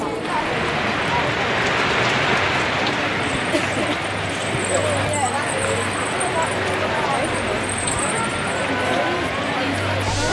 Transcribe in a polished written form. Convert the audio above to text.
(no speech)